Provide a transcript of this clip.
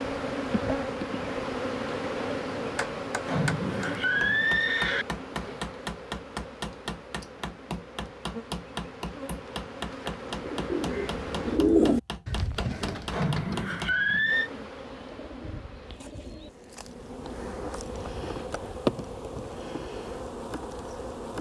(no speech)